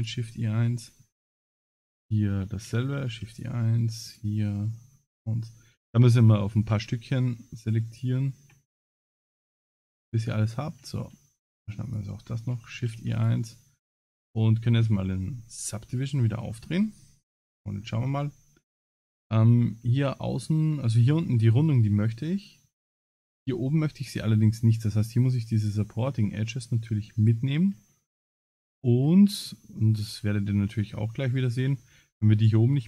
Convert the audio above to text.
Shift I1. Hier dasselbe, Shift I1, hier und da müssen wir auf ein paar Stückchen selektieren, bis ihr alles habt. So, dann schnappen wir uns auch das noch, Shift I1 und können jetzt mal in Subdivision wieder aufdrehen. Und jetzt schauen wir mal. Hier außen, also hier unten die Rundung, die möchte ich. Hier oben möchte ich sie allerdings nicht. Das heißt, hier muss ich diese Supporting Edges natürlich mitnehmen. Und das werdet ihr natürlich auch gleich wieder sehen, wenn wir die hier oben nicht